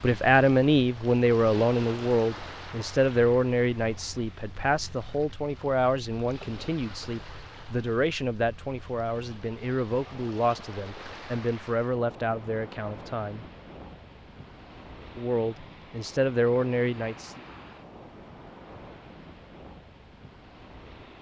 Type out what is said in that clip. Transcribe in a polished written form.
But if Adam and Eve, when they were alone in the world, instead of their ordinary night's sleep, had passed the whole 24 hours in one continued sleep, the duration of that 24 hours had been irrevocably lost to them and been forever left out of their account of time. World, instead of their ordinary night's sleep.